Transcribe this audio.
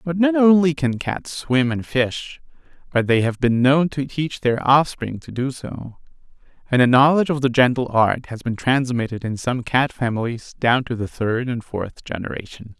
But not only can cats swim and fish, but they have been known to teach their offspring to do so. And a knowledge of the gentle art has been transmitted in some cat families down to the 3rd and 4th generation.